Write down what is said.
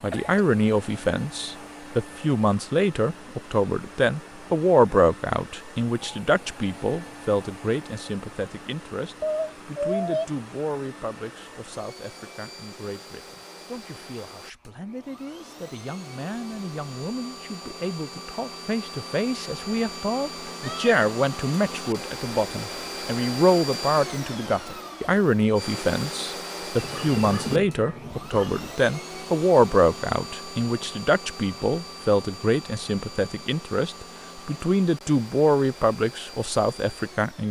By the irony of events, a few months later, October the 10th, a war broke out, in which the Dutch people felt a great and sympathetic interest between the two Boer republics of South Africa and Great Britain. Don't you feel how splendid it is that a young man and a young woman should be able to talk face to face as we have talked? The chair went to matchwood at the bottom, and we rolled apart into the gutter. The irony of events, a few months later, October the 10th, a war broke out, in which the Dutch people felt a great and sympathetic interest between the two Boer republics of South Africa and